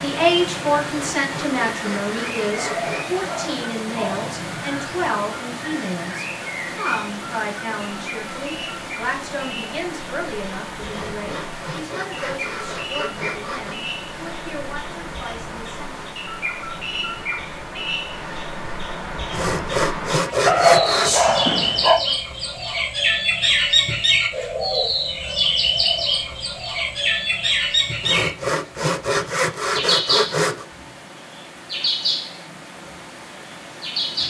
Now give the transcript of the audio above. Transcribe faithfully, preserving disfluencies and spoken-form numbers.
The age for consent to matrimony is fourteen in males and twelve in females. Come, cried Helen cheerfully. Blackstone begins early enough for the new rate. He's one of those extraordinary men who appear once or twice in the century.